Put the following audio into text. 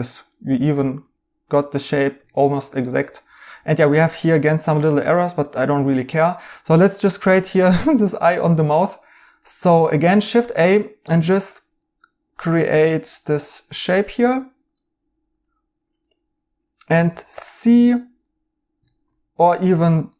We even got the shape almost exact. And yeah, we have here again some little errors, but I don't really care. So let's just create here this eye on the mouth. So again, Shift A and just create this shape here. And C or even